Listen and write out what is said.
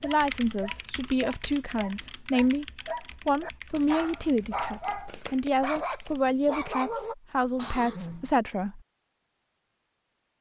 The licenses should be of two kinds, namely, one for mere utility cats, and the other for valuable cats, household pets, etc.